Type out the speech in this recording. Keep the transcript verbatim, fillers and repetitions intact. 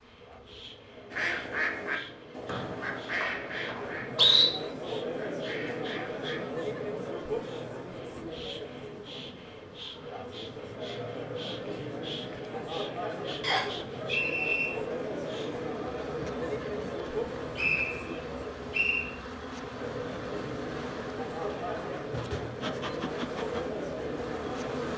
(no speech)